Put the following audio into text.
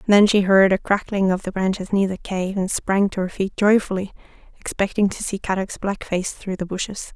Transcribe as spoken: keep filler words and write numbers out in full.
Then she heard a crackling of the branches near the cave and sprang to her feet joyfully, expecting to see Kadok's black face through the bushes.